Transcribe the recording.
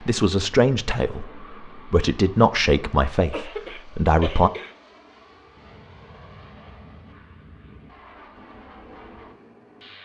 This was a strange tale, but it did not shake my faith, and I replied,